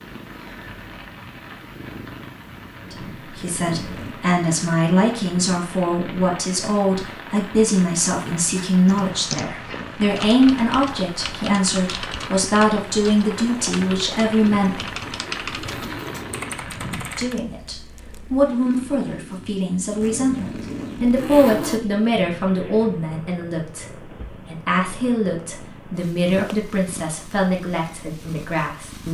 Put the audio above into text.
He said, and as my likings are for what is old, I busy myself in seeking knowledge there. Their aim and object, he answered, was that of doing the duty which every man doing it. What room further for feelings of resentment? Then the poet took the mirror from the old man and looked. And as he looked, the mirror of the princess fell neglected in the grass.